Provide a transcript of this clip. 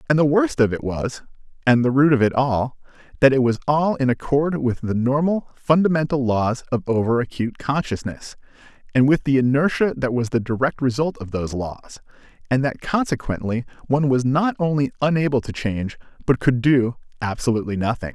And the worst of it was, and the root of it all, that it was all in accord with the normal, fundamental laws of overacute consciousness, and with the inertia that was the direct result of those laws, and that consequently one was not only unable to change, but could do absolutely nothing.